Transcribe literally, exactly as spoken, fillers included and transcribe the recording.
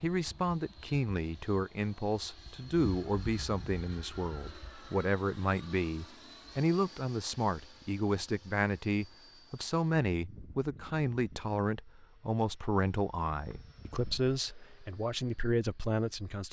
He responded keenly to her impulse to do or be something in this world, whatever it might be, and he looked on the smart, egoistic vanity of so many with a kindly, tolerant, almost parental eye. Eclipses and watching the periods of planets and constellations